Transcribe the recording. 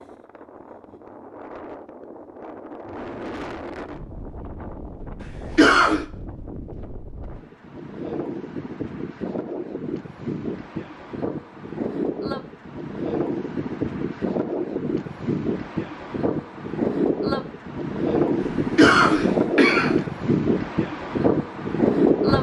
(no speech)